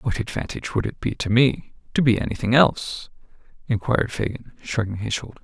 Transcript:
"What advantage would it be to me to be anything else?" inquired Fagin, shrugging his shoulders.